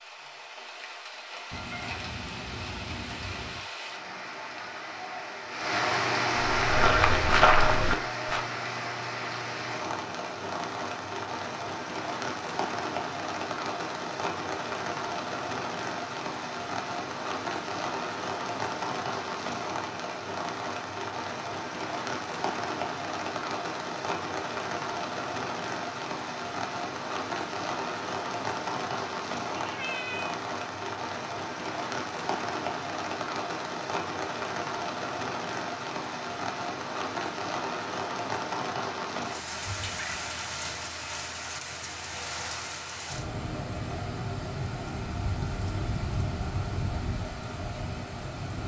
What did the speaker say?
(no speech)